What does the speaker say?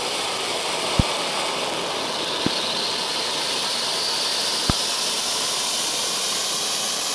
(no speech)